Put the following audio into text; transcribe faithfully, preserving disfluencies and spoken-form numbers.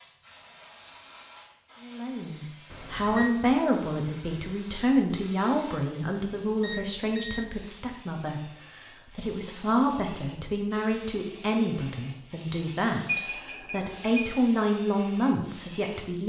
Alone. How unbearable it would be to return to Yalbury under the rule of her strange tempered stepmother; that it was far better to be married to anybody than do that; that eight or nine long months had yet to be